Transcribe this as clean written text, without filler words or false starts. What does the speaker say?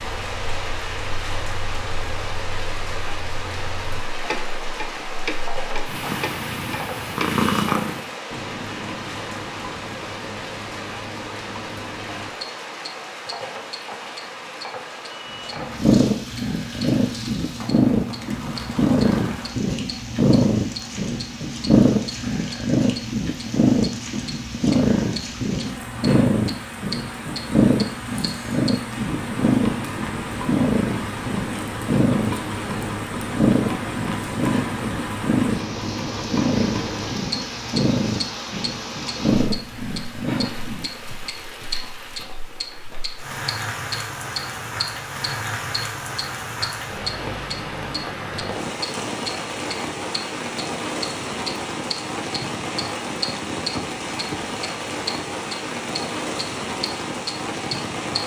(no speech)